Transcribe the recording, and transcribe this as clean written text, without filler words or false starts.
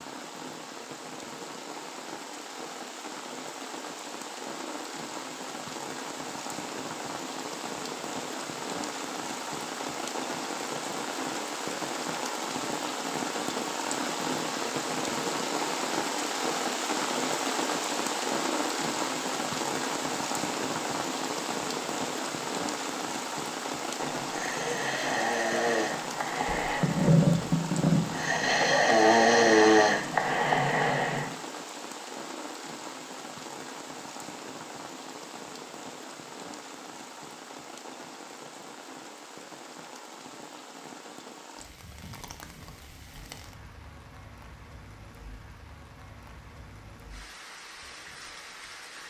(no speech)